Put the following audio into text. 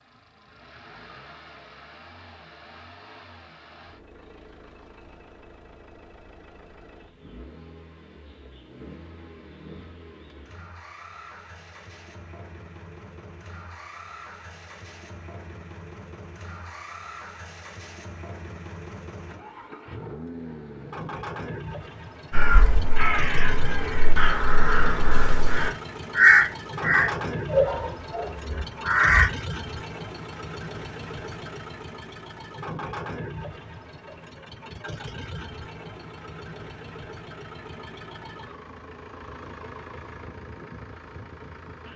(no speech)